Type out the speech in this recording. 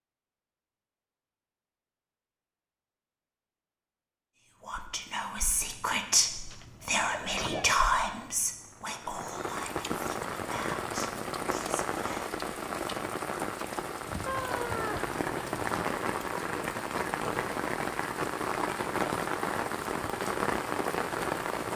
Want to know a secret? There are many times when all I can think about is